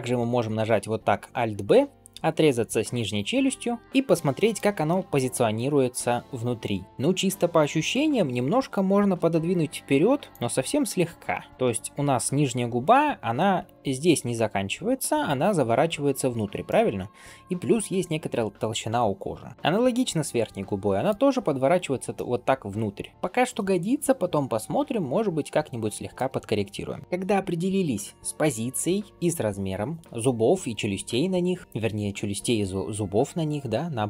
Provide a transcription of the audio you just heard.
Также мы можем нажать вот так Alt-B, отрезаться с нижней челюстью и посмотреть, как оно позиционируется внутри. Ну, чисто по ощущениям, немножко можно пододвинуть вперед, но совсем слегка. То есть у нас нижняя губа, она здесь не заканчивается, она заворачивается внутрь, правильно? И плюс есть некоторая толщина у кожи. Аналогично с верхней губой, она тоже подворачивается вот так внутрь. Пока что годится, потом посмотрим, может быть как-нибудь слегка подкорректируем. Когда определились с позицией и с размером зубов и челюстей на них, вернее челюстей и зубов на них, да, на